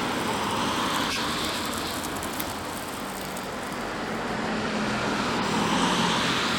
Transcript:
(no speech)